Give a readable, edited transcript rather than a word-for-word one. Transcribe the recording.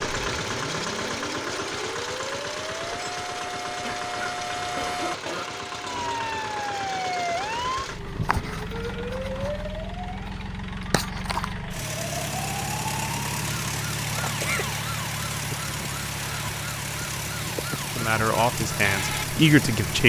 Matter off his hands, eager to give chase.